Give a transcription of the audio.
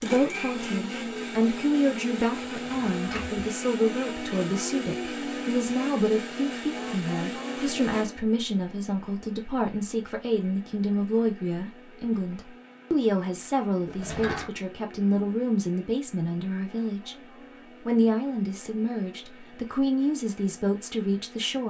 The boat faltered, and Coo ee oh drew back her arm to pull the silver rope toward the Su dic, who was now but a few feet from her. Tristram asked permission of his uncle to depart and seek for aid in the kingdom of Loegria, England. Coo ee oh has several of these boats which are kept in little rooms in the basement under our village. When the island is submerged, the queen uses these boats to reach the shore.